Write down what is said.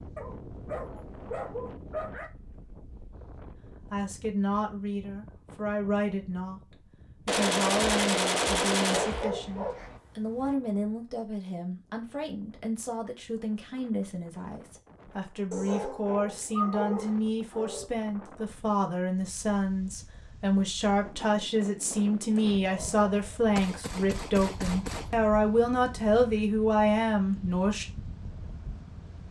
Ask it not, reader, for I write it not, because all language would be insufficient. And the watermelon looked up at him, unfrightened, and saw the truth and kindness in his eyes. After brief course seemed unto me forspent, the Father and the Sons, and with sharp touches it seemed to me I saw their flanks ripped open. Or I will not tell thee who I am, nor